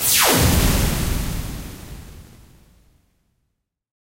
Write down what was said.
(no speech)